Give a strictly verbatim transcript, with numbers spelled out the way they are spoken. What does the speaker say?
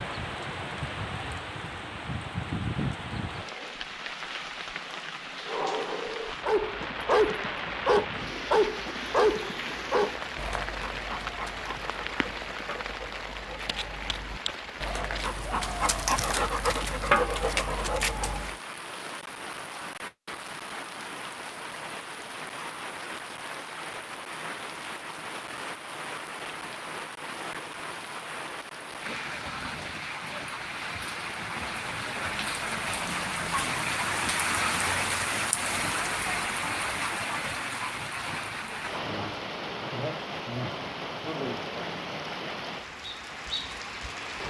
(no speech)